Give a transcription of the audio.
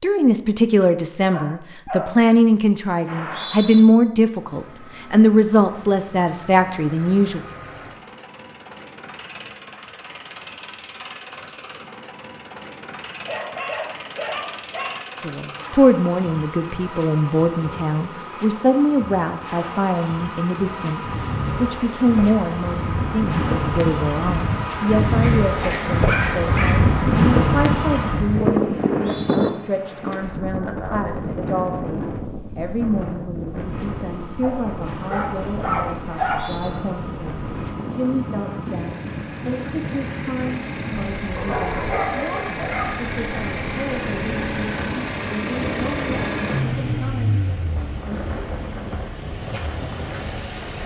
During this particular December, the planning and contriving had been more difficult and the results less satisfactory than usual. Toward morning, the good people in Borden town were suddenly aroused by firing in the distance, which became more and more distinct as the day wore on. "Yes, I will," said James Slowhand. He was quite holding one of his stiff, outstretched arms round the clasp of the doll baby. Every morning when the wintry sun peered like a hard yellow eye across the dry cornfield, Jimmy felt sad. But at Christmas time,